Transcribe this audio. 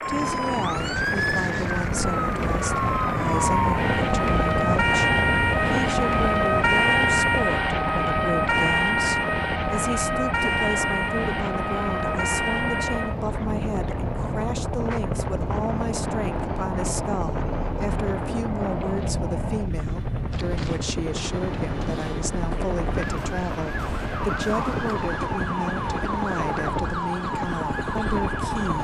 'Tis well, replied the one so addressed, rising and entering the coach. He should render rare sport for the group games. As he stooped to place my food upon the ground, I swung the chain above my head and crashed the lynx with all my strength upon his skull. After a few more words with a female, during which she assured him that I was now fully fit to travel, the judge ordered that we mount and ride after the main car, under a key